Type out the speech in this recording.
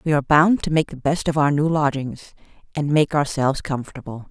We are bound to make the best of our new lodgings and make ourselves comfortable.